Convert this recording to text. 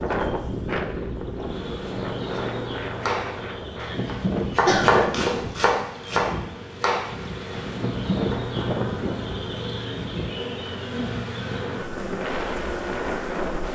(no speech)